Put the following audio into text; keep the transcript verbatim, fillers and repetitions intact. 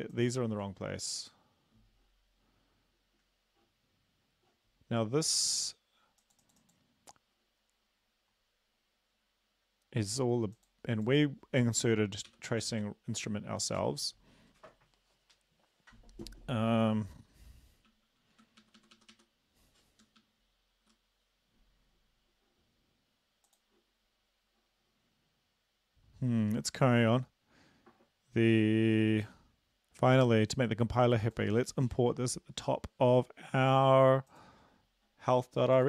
these are in the wrong place. Now this is all the, and we inserted tracing instrument ourselves. Um, hmm, let's carry on. The finally, to make the compiler happy, let's import this at the top of our health dot R